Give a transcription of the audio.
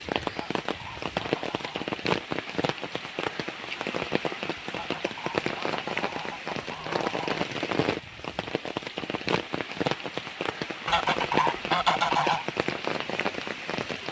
(no speech)